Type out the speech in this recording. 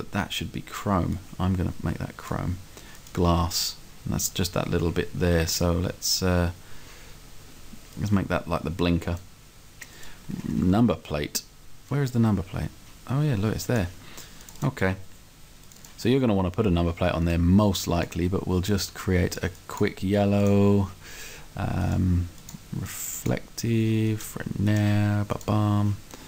but that should be chrome. I'm going to make that chrome. Glass, and that's just that little bit there, so let's make that like the blinker. Number plate. Where is the number plate? Oh yeah, look, it's there. Okay, so you're going to want to put a number plate on there most likely, but we'll just create a quick yellow, reflective for now. Ba-bam.